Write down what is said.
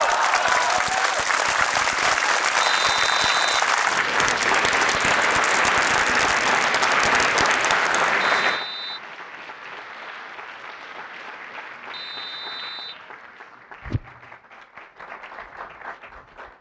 (no speech)